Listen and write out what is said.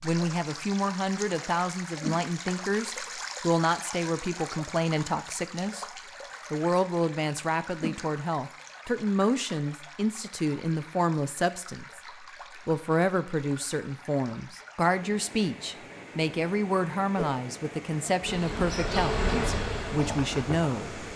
When we have a few more hundred of thousands of enlightened thinkers who will not stay where people complain and talk sickness, the world will advance rapidly toward health. Certain motions instituted in the formless substance will forever produce certain forms. Guard your speech. Make every word harmonize with the conception of perfect health, which we should know.